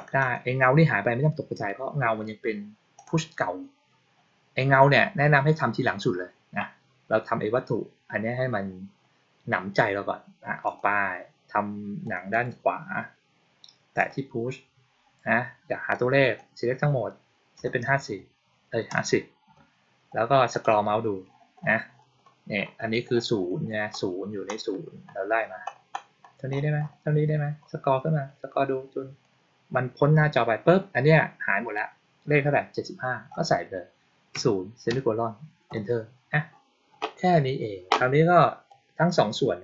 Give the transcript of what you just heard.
ได้ไอ้เงาที่หายไปไม่ต้องตกใจเพราะเงามันยังเป็นพุชเก่าไอ้เงาเนี่ยแนะนำให้ทำทีหลังสุดเลยนะเราทำไอ้วัตถุอันนี้ให้มันหนำใจเราก่อนออกไปทำหนังด้านขวาแตะที่พุชนะอยากหาตัวเลข select ทั้งหมดเซตเป็น50แล้วก็สครอลเมาส์ดูนะเนี่ยอันนี้คือ0นะ0อยู่ใน0แล้วไล่มาเท่านี้ได้ไหมสกอร์ขึ้นมาสกอร์ดูจนมันพ้นหน้าจอไปปุ๊บอันเนี้ยหายหมดแล้วเลขเท่าไหร่75ก็ใส่เลย0 เซมิโคลอน enter แค่นี้เองคราวนี้ก็ทั้ง2ส่วน